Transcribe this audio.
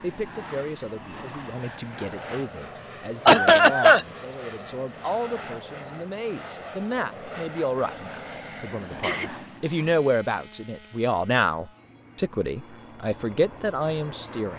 They picked up various other people who wanted to get it over as they went along until they had absorbed all the potions in the maze. The map may be all right, said one of the party, if you know whereabouts in it we are now. Antiquity, I forget that I am steering.